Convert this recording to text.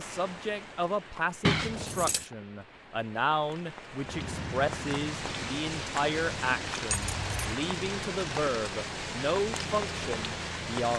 subject of a passive construction, a noun which expresses the entire action, leaving to the verb no function beyond